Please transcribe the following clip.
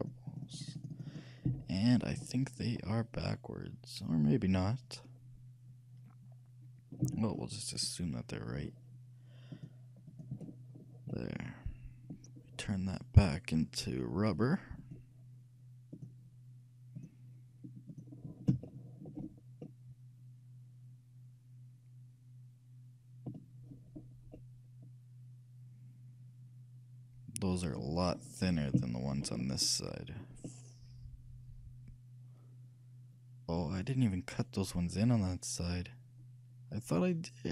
And I think they are backwards, or maybe not. Well, we'll just assume that they're right. There. Turn that back into rubber. Those are a lot thinner than the ones on this side. Oh, I didn't even cut those ones in on that side. I thought I did.